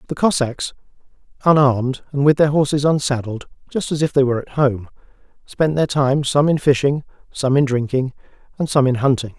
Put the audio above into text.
The Cossacks, unarmed and with their horses unsaddled, just as if they were at home, spent their time some in fishing, some in drinking, and some in hunting.